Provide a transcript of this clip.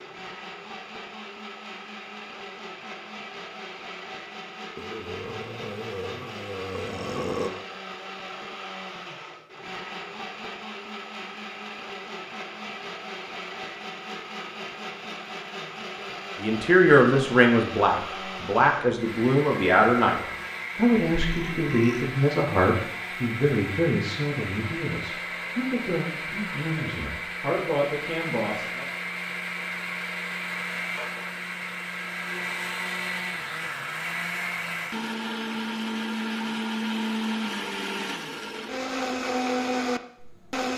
The interior of this ring was black, black as the gloom of the outer night. I would ask you to believe that he has a heart. He very, very seldom reveals. Look at the manager. Heart bought the can boss.